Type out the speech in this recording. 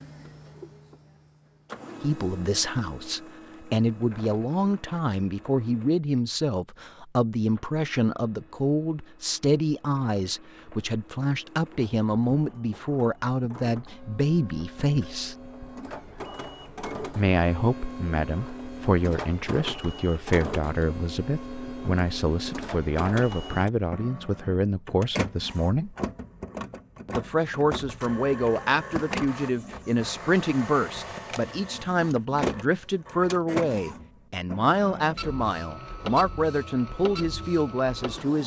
people of this house, and it would be a long time before he rid himself of the impression of the cold, steady eyes which had flashed up to him a moment before out of that baby face. "May I hope, madam, for your interest with your fair daughter Elizabeth, when I solicit for the honour of a private audience with her in the course of this morning?" The fresh horses from Wago after the fugitive in a sprinting burst, but each time the black drifted further away, and mile after mile Mark Retherton pulled his field glasses to his